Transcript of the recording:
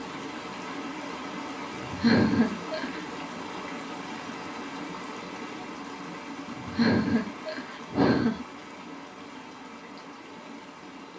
(no speech)